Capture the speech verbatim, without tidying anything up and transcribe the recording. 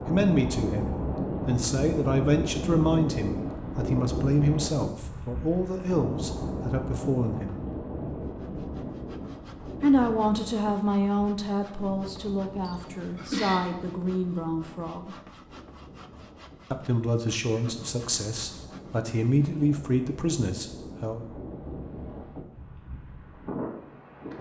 Commend me to him, and say that I venture to remind him that he must blame himself for all the ills that have befallen him." "And I wanted to have my own tadpoles to look after," sighed the Green Brown Frog. Captain Blood's assurance of success that he immediately freed the prisoners helped.